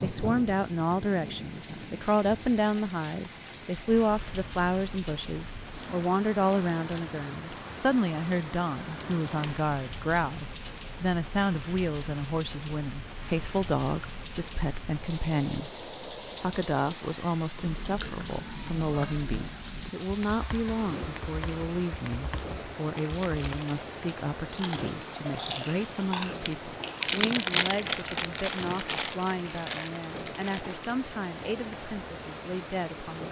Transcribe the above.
They swarmed out in all directions. They crawled up and down the hive. They flew off to the flowers and bushes, or wandered all around on the ground. Suddenly I heard Don, who was on guard, growl, then a sound of wheels and a horse's whinny. Faithful dog, his pet and companion, Hakadah was almost inseparable from the loving bee. It will not be long before you will leave me, for a warrior must seek opportunities to make him great among his people. Wings and legs which had been bitten off were flying about in the air, and after some time 8 of the princesses lay dead upon the